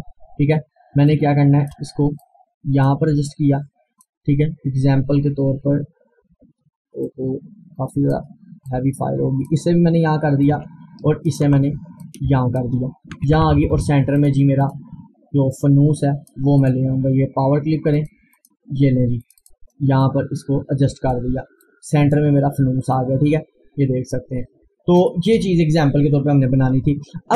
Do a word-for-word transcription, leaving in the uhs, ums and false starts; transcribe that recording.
ठीक है, मैंने क्या करना है, इसको यहाँ पर रजिस्टर किया, ठीक है, एग्जाम्पल के तौर पर। ओ, ओ काफ़ी ज़्यादा हैवी फाइल होगी, इसे भी मैंने यहाँ कर दिया और इसे मैंने यहाँ कर दिया, यहाँ आ गई। और सेंटर में जी मेरा जो फनूस है वो मैं ले आऊँगा, ये पावर क्लिक करें, ये ले जी, यहाँ पर इसको एडजस्ट कर दिया, सेंटर में मेरा फनूस आ गया, ठीक है, ये देख सकते हैं। तो ये चीज़ एग्जाम्पल के तौर पे हमने बनानी थी।